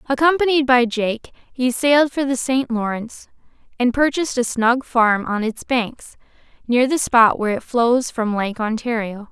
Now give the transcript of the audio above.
Accompanied by Jake, he sailed for the St. Lawrence and purchased a snug farm on its banks, near the spot where it flows from Lake Ontario.